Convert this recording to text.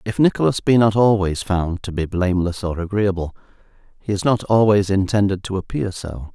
If Nicholas be not always found to be blameless or agreeable, he is not always intended to appear so.